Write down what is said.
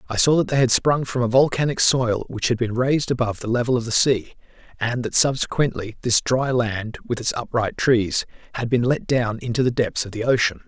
I saw that they had sprung from a volcanic soil which had been raised above the level of the sea, and that subsequently this dry land, with its upright trees, had been let down into the depths of the ocean.